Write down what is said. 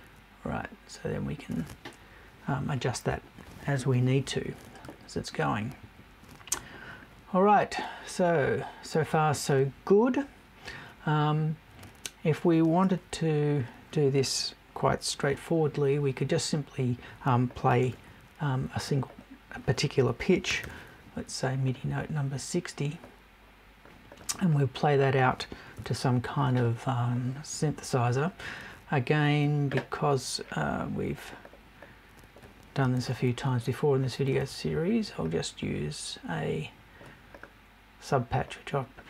Right, so then we can adjust that as we need to, as it's going. All right, so far so good. If we wanted to do this quite straightforwardly, we could just simply play a particular pitch, let's say MIDI note number 60, and we'll play that out to some kind of synthesizer. Again, because we've done this a few times before in this video series, I'll just use a sub patch which I've